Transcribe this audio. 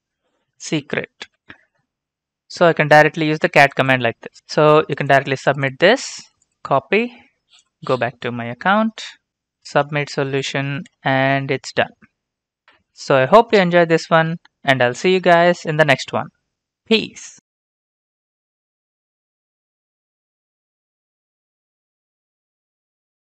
secret. So I can directly use the cat command like this. So you can directly submit this, copy, go back to my account, submit solution, and it's done. So I hope you enjoyed this one, and I'll see you guys in the next one. Peace.